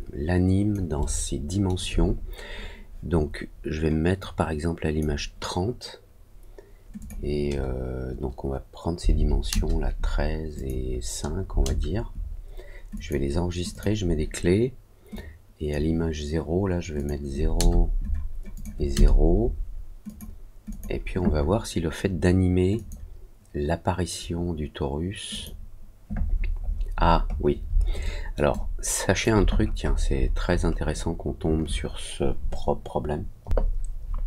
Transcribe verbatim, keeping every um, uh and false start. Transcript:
l'anime dans ses dimensions. Donc je vais me mettre par exemple à l'image trente et euh, donc on va prendre ces dimensions là, treize et cinq on va dire. Je vais les enregistrer, je mets des clés et à l'image zéro là je vais mettre zéro et zéro et puis on va voir si le fait d'animer l'apparition du torus, ah oui, alors sachez un truc, tiens, c'est très intéressant qu'on tombe sur ce problème.